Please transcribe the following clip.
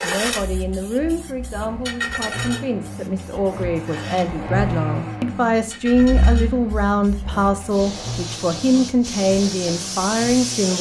Nobody in the room, for example, was quite convinced that Mr. Orgreave was Andy Bradlow. By a string, a little round parcel, which for him contained the inspiring symbol